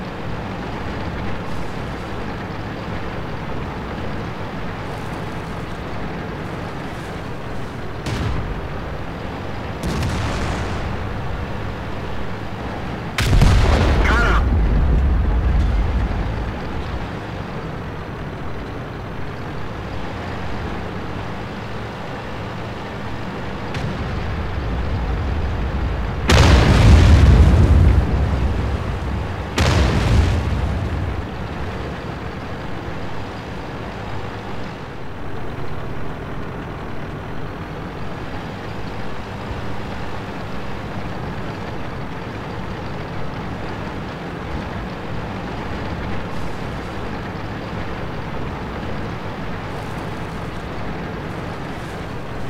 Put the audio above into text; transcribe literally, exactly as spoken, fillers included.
(no speech)